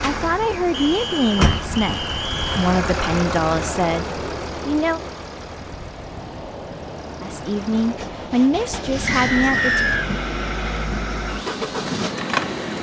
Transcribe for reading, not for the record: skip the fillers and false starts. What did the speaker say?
I thought I heard nibbling last night, one of the penny dolls said. You know, last evening, my mistress had me at the